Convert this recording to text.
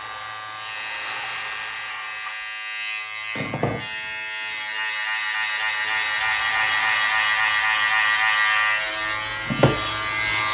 (no speech)